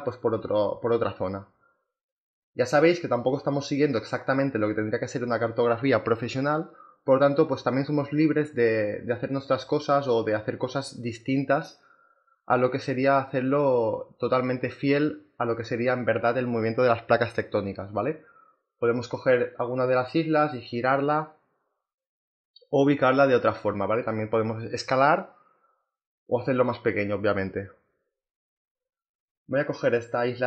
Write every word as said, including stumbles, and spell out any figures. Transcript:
pues por, otro, por otra zona. Ya sabéis que tampoco estamos siguiendo exactamente lo que tendría que ser una cartografía profesional, por lo tanto pues también somos libres de, de hacer nuestras cosas o de hacer cosas distintas a lo que sería hacerlo totalmente fiel a lo que sería en verdad el movimiento de las placas tectónicas, ¿vale? Podemos coger alguna de las islas y girarla o ubicarla de otra forma, ¿vale? También podemos escalar o hacerlo más pequeño, obviamente. Voy a coger esta isla